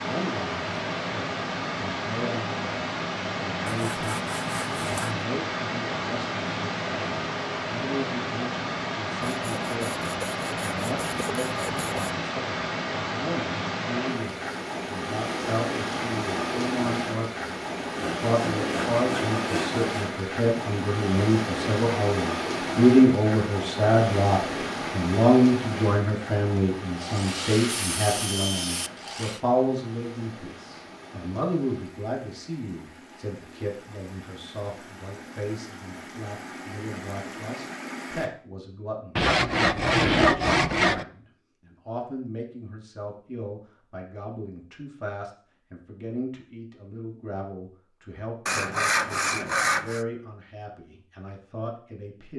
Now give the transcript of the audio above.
Brooding over her sad lot and longing to join her family in some safe and happy land where fowls lived in peace. "My mother will be glad to see you," said the kit, laying her soft white face in the flat little black dress. Peck was a glutton, and often making herself ill by gobbling too fast and forgetting to eat a little gravel to help her. Very unhappy, and I thought it a pity